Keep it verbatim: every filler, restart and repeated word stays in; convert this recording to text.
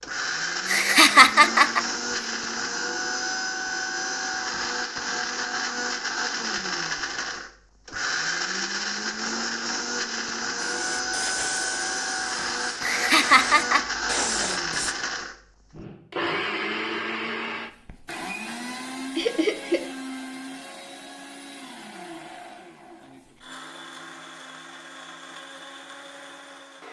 (no speech)